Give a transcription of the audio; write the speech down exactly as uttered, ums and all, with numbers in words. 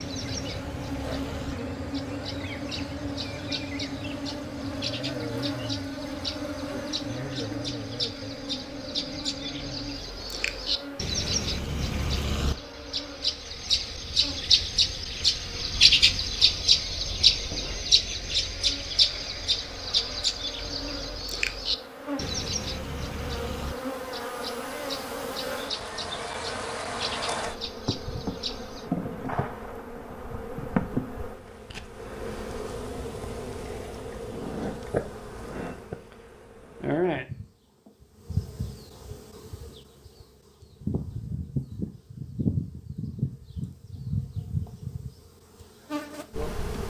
All right.